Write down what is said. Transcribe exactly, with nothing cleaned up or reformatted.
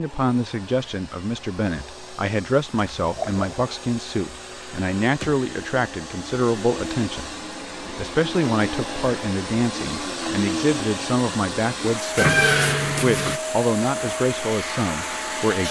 Upon the suggestion of Mister Bennet, I had dressed myself in my buckskin suit, and I naturally attracted considerable attention, especially when I took part in the dancing and exhibited some of my backwoods steps, which, although not as graceful as some, were a